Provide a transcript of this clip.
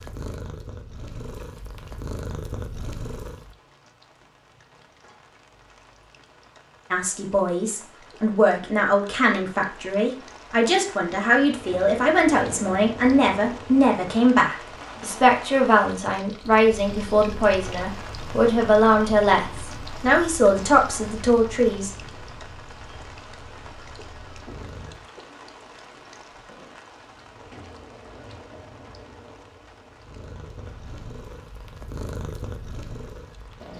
Nasty boys, and work in that old canning factory. I just wonder how you'd feel if I went out this morning and never came back. The spectre of Valentine, rising before the poisoner, would have alarmed her less. Now he saw the tops of the tall trees.